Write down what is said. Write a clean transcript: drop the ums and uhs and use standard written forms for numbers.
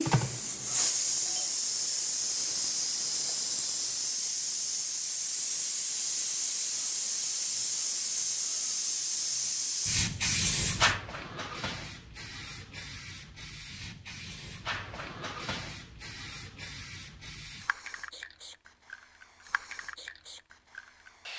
(no speech)